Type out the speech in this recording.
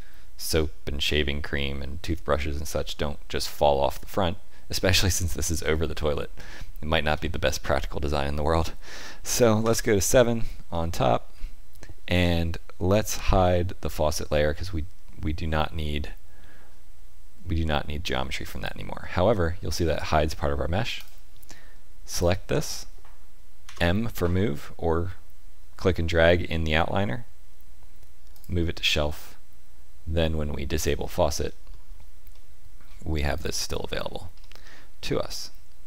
soap and shaving cream and toothbrushes and such don't just fall off the front, especially since this is over the toilet. It might not be the best practical design in the world. So let's go to 7 on top, and let's hide the faucet layer because we do not need geometry from that anymore. However, you'll see that it hides part of our mesh. Select this, M for move, or click and drag in the outliner, move it to shelf. Then when we disable faucet, we have this still available to us.